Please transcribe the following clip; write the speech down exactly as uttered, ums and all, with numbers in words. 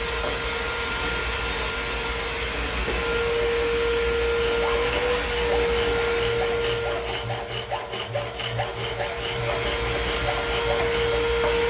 (no speech)